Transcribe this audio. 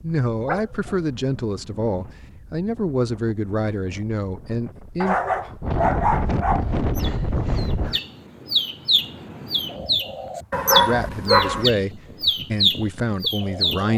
No, I prefer the gentlest of all. I never was a very good rider, as you know, and in... Rat had made his way, and we found only the rind.